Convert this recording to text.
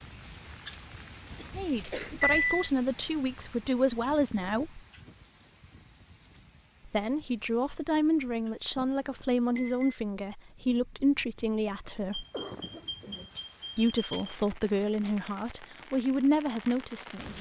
Hey, but I thought another 2 weeks would do as well as now. Then he drew off the diamond ring that shone like a flame on his own finger. He looked entreatingly at her. Beautiful, thought the girl in her heart, or he would never have noticed me.